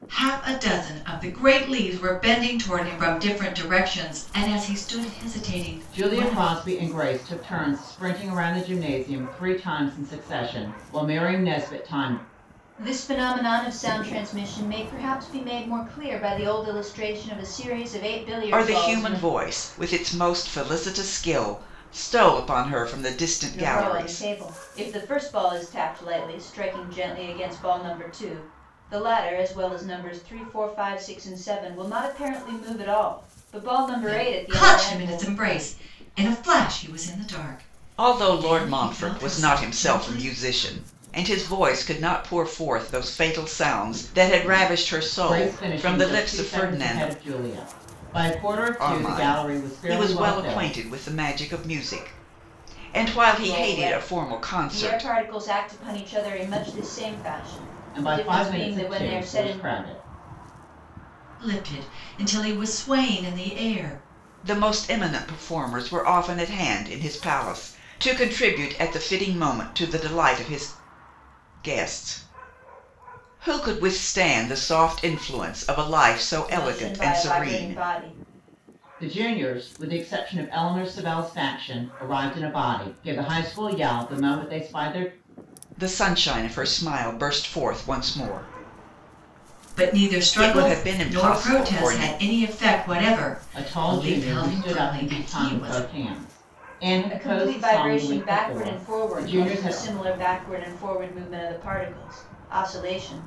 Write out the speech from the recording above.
Half a dozen of the great leaves were bending toward him from different directions, and as he stood hesitating, Julia Crosby and Grace took turns sprinting around the gymnasium 3 times in succession, while Miriam Nesbitt timed. This phenomenon of sound transmission may perhaps be made more clear by the old illustration of a series of 8 billiard balls. Or the human voice, with its most felicitous skill, stole upon her from the distant galleries. If the first ball is tapped lightly, striking gently against ball number 2, the latter, as well as numbers 3, 4, 5, 6, and 7, will not apparently move at all. But ball number 8 at the clutched him in its embrace. In a flash he was in the dark. Although Lord Montfort was not himself a musician, and his voice could not pour forth those fatal sounds that had ravished her soul from the lips of Ferdinand, by a quarter of 2, the gallery was fairly he was well acquainted with the magic of music. And while he hated a formal concert, the air particles act upon each other in much the same fashion. And by 5 minutes that when they're set in crowded, lifted until he was swaying in the air. The most eminent performers were often at hand in his palace to contribute at the fitting moment to the delight of his guests. Who could withstand the soft influence of a life so elegant and serene? The juniors, with the exception of Eleanor Savell's faction, arrived in a body, gave the high school yell the moment they spied their... The sunshine of her smile burst forth once more. But neither struggle nor protest had any effect whatever. A tall junior stood up and beat time with both hands. And a complete vibration backward and forward, the juniors had a similar backward and forward movement of the particles. Oscillation.